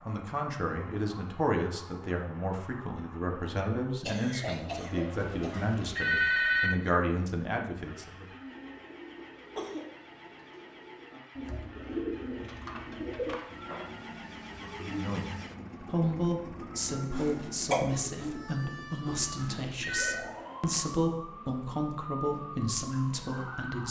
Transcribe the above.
On the contrary, it is notorious that they are more frequently the representatives and instruments of the executive magistrate than the guardians and advocates of the million. Humble, simple, submissive, and unostentatious. Invincible, unconquerable, insurmountable, and